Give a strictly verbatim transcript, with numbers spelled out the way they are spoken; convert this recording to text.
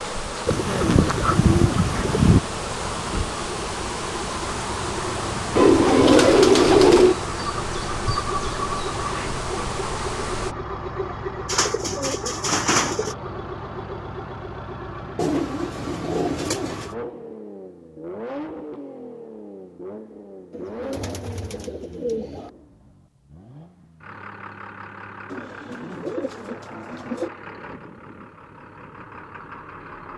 (no speech)